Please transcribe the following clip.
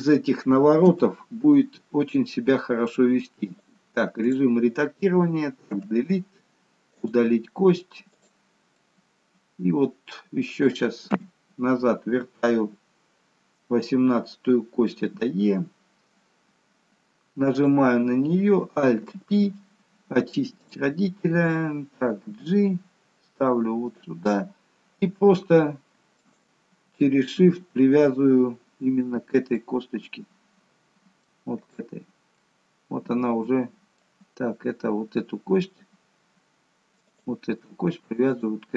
из этих наворотов будет очень себя хорошо вести. Так, режим редактирования, delete, удалить кость. И вот еще сейчас назад вертаю 18-ю кость, это Е. Нажимаю на нее, Alt-P, очистить родителя. Так, G, ставлю вот сюда. И просто через Shift привязываю именно к этой косточке. Вот к этой. Вот она уже. Так, это вот эту кость. Вот эту кость привязываю к